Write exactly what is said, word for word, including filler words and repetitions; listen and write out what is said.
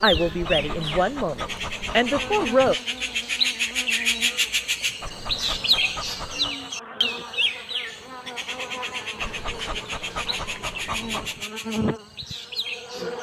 I will be ready in one moment. And before Rose...